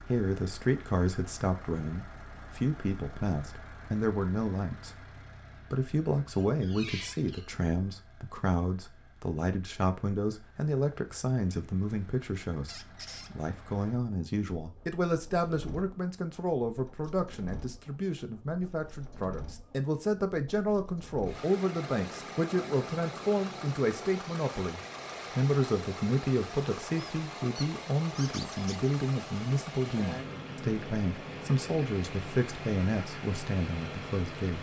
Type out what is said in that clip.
Here the streetcars had stopped running, few people passed, and there were no lights. But a few blocks away we could see the trams, the crowds, the lighted shop windows, and the electric signs of the moving picture shows. Life going on as usual. It will establish workmen's control over production and distribution of manufactured products, and will set up a general control over the banks, which it will transform into a state monopoly. Members of the Committee of Public Safety will be on duty in the building of the Municipal Duma, State Bank. Some soldiers with fixed bayonets were standing at the closed gate.